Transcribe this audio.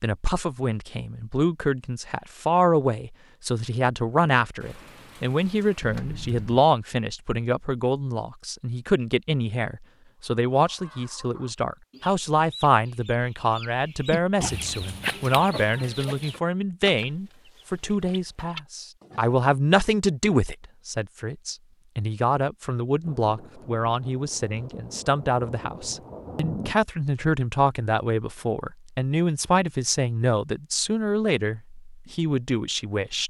Then a puff of wind came and blew Curdken's hat far away so that he had to run after it. And when he returned, she had long finished putting up her golden locks, and he couldn't get any hair. So they watched the geese till it was dark. "How shall I find the Baron Conrad to bear a message to him, when our Baron has been looking for him in vain for 2 days past?" "I will have nothing to do with it," said Fritz. And he got up from the wooden block whereon he was sitting and stumped out of the house. And Catherine had heard him talk in that way before, and knew in spite of his saying no that sooner or later he would do what she wished.